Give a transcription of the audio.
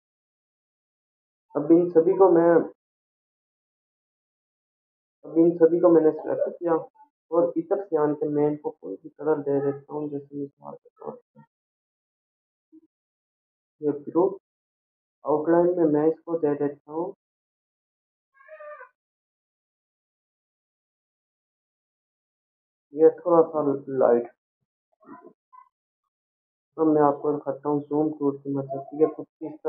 अब इन सभी को मैंने सेलेक्ट किया और इतर सियान के मेन को कोई भी कलर दे देता हूँ, जैसे मिसाल के तौर पर ये ग्रुप आउटलाइन में मैं इसको दे देता हूँ ये थोड़ा सा लाइट। तो मैं आपको दिखाता हूँ जूम टूल की मदद से ये कुछ इस